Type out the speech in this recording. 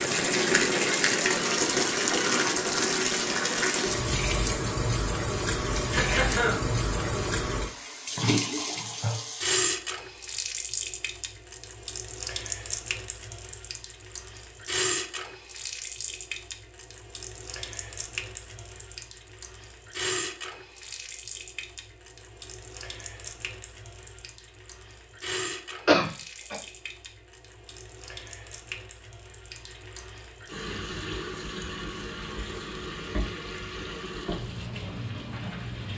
(no speech)